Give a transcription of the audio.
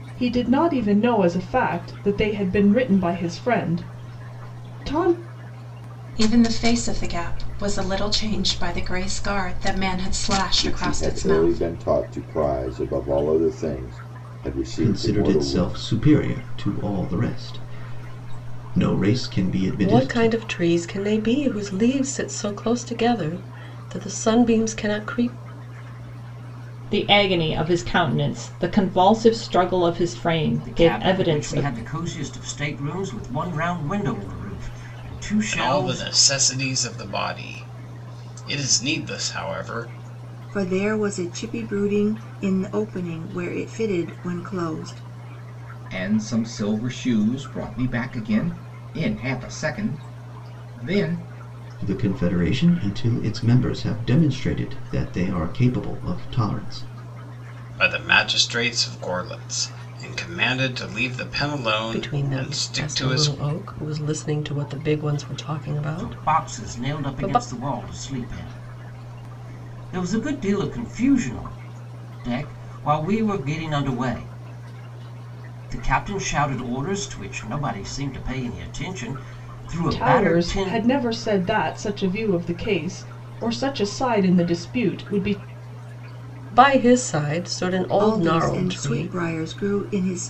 He did not even know as a fact that they had been written by his friend. Even the face of the gap was a little changed by the gray scar that man had slashed across its mouth. It had clearly been taught to prize above all other things, had received considered itself superior to all the rest. No race can be admitted. What kind of trees can they be whose leaves sit so close together that the sunbeams cannot creep? The agony of his countenance, the convulsive struggle of his frame, gave evidence. We had the coziest of staterooms with one round window in the roof, and 2 shelves. All the necessities of the body. It is needless, however, for there was a chippy brooding in the opening where it fitted when closed. And some silver shoes brought me back again in half a second. Then the Confederation until its members have demonstrated that they are capable of tolerance. By the magistrates of Gorlitz, and commanded to leave the pen alone and stick to his... Oak, who was listening to what the big ones were talking about. Boxes nailed up against the wall to sleep in. There was a good deal of confusion on deck while we were getting underway. The captain shouted orders to which nobody seemed to pay any attention. Towers had never said that such a view of the case, or such a side in the dispute, would be... By his side stood an old gnarled tree. Sweetbriars grew in his